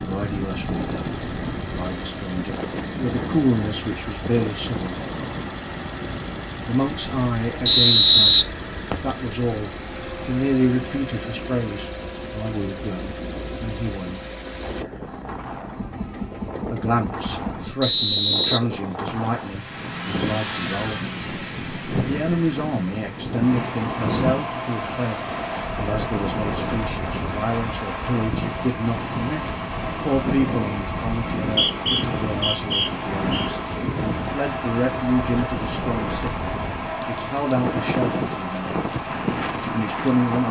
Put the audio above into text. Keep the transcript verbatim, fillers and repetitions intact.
"Why do you ask me that?" replied the stranger, with a coolness which was barely civil. The monk's eye again flashed. That was all. He merely repeated his phrase, "I will go," and he went. A glance, threatening and transient as lightning, replied to Raoul. The enemy's army extended from Cassel to Ypres, and as there was no species of violence or pillage it did not permit, poor people on the frontier quitted their isolated dwellings and fled for refuge into the strong city, which held out a shelter to them. And his cunning went